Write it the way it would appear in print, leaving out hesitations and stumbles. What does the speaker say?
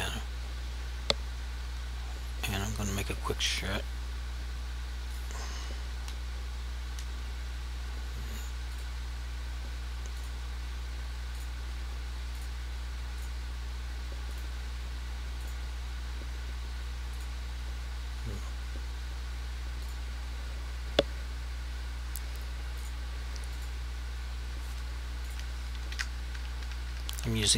And I'm going to make a quick shot. I'm using